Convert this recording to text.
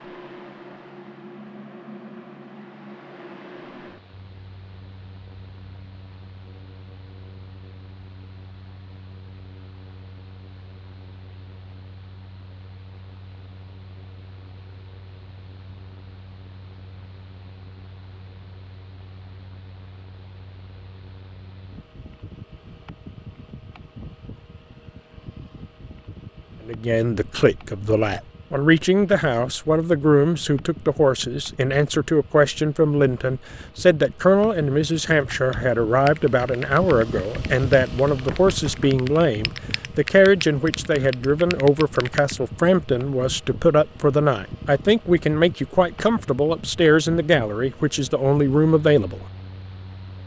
And again the click of the latch. On reaching the house, one of the grooms who took the horses, in answer to a question from Linton, said that Colonel and Mrs. Hampshire had arrived about an hour ago, and that, one of the horses being lame, the carriage in which they had driven over from Castle Frampton was to put up for the night. "I think we can make you quite comfortable upstairs in the gallery, which is the only room available."